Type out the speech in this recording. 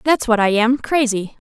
That's what I am, crazy.